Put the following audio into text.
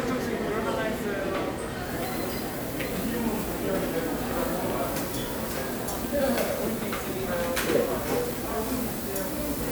(no speech)